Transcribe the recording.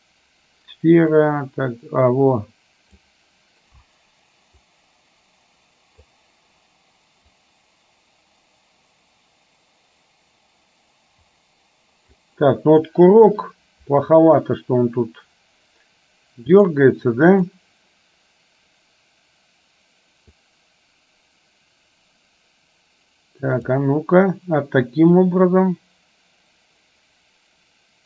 4, так, во. Так, ну вот курок, плоховато, что он тут дергается, да? Так, а ну-ка, а таким образом.